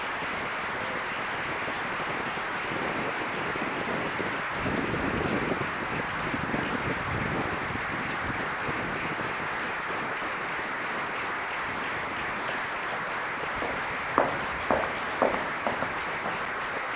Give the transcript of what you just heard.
(no speech)